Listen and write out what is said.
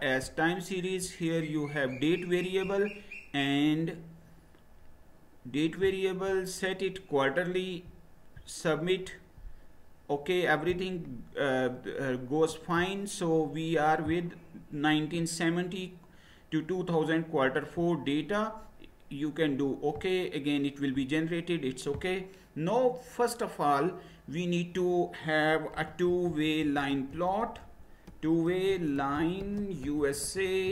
as time series. Here you have date variable, and date variable, set it quarterly, submit. Okay, everything goes fine. So we are with 1970 to 2000 Q4 data. You can do okay. Again, it will be generated. It's okay. Now, first of all, we need to have a two-way line plot. Two-way line USA